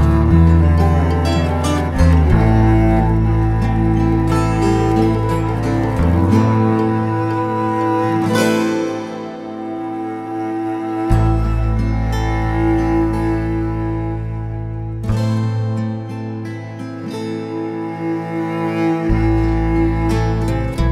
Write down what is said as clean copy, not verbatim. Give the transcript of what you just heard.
(no speech)